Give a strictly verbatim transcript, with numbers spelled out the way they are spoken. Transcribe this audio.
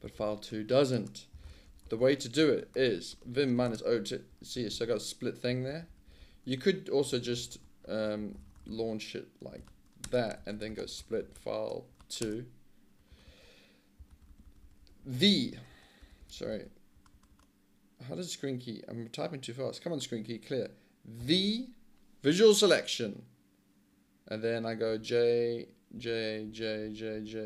but file two doesn't. The way to do it is vim minus o. See, so I got a split thing there. You could also just um, launch it like that and then go split file two. V, sorry, how does screen key, I'm typing too fast, come on screen key, clear. V, visual selection, and then I go J, J, J, J, J,